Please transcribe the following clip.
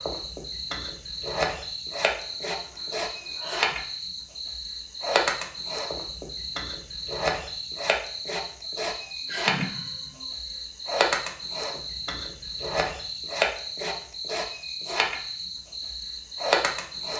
(no speech)